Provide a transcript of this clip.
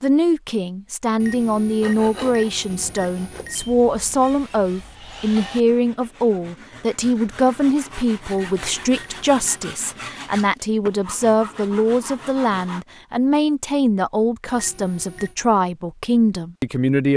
The new king, standing on the inauguration stone, swore a solemn oath in the hearing of all that he would govern his people with strict justice, and that he would observe the laws of the land and maintain the old customs of the tribe or kingdom. The community